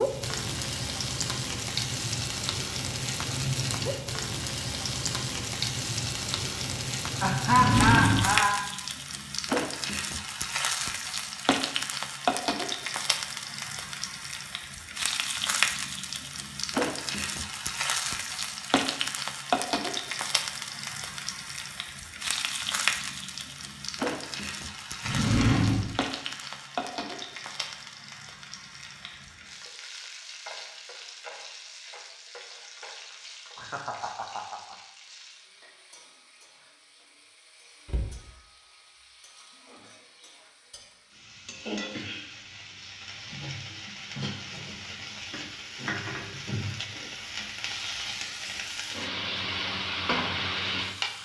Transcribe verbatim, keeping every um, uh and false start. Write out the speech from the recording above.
(no speech)